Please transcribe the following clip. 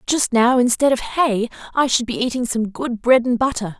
Just now, instead of hay, I should be eating some good bread and butter.